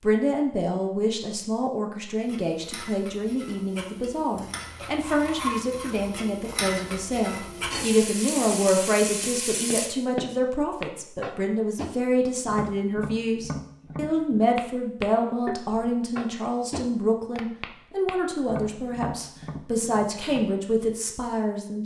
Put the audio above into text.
Brenda and Belle wished a small orchestra engaged to play during the evening of the bazaar, and furnished music for dancing at the close of the sale. Edith and Nora were afraid that this would eat up too much of their profits, but Brenda was very decided in her views. Hilton, Medford, Belmont, Arlington, Charleston, Brooklyn, and one or two others perhaps, besides Cambridge with its spires and